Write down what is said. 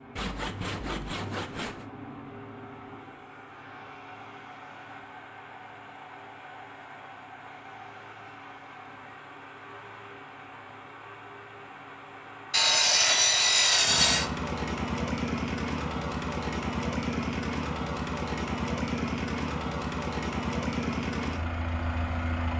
(no speech)